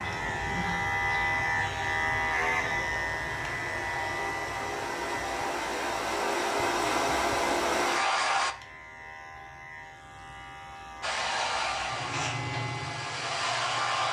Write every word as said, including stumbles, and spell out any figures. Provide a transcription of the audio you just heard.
(no speech)